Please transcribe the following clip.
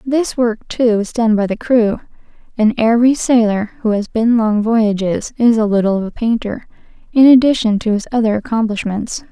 This work too is done by the crew, and every sailor who has been long voyages is a little of a painter, in addition to his other accomplishments.